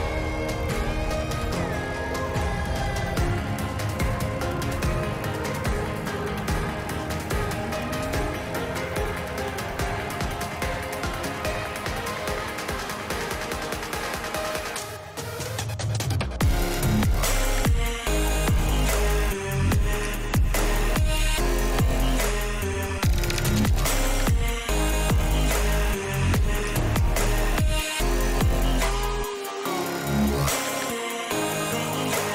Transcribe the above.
(no speech)